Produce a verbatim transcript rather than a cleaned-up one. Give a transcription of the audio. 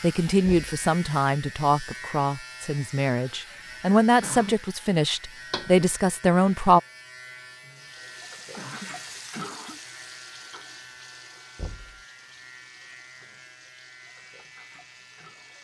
They continued for some time to talk of Crofts and his marriage, and when that subject was finished, they discussed their own problems.